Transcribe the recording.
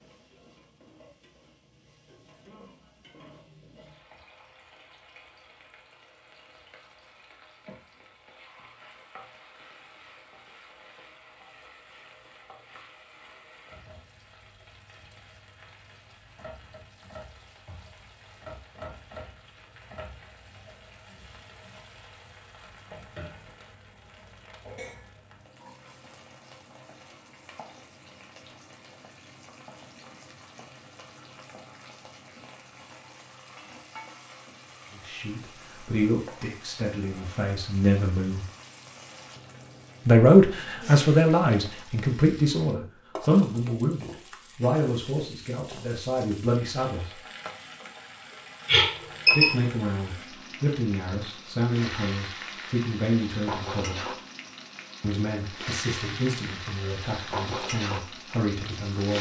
Sheep, but he looked Dick steadily in the face and never moved. They rode as for their lives in complete disorder. Some of them were wounded. Riderless horses galloped at their side with bloody saddles. Dick made them round, lifting the arras, sounding the colours, seeking vainly to enter the cover. His men, desisting instantly from their attack upon Dick's camp, hurried to defend the wall.